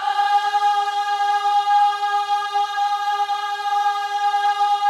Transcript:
(no speech)